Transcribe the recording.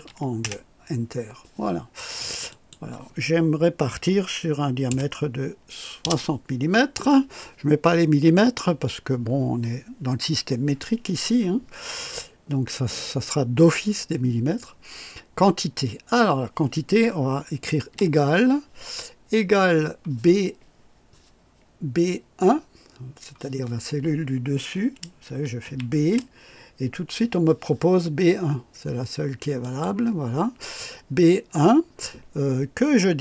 angle enter. Voilà. J'aimerais partir sur un diamètre de 60 mm. Je ne mets pas les millimètres parce que bon, on est dans le système métrique ici, hein. Donc ça sera d'office des millimètres. Quantité. Alors la quantité, on va écrire égal B1, c'est-à-dire la cellule du dessus. Vous savez, je fais B, et tout de suite on me propose B1. C'est la seule qui est valable, voilà. B1, que je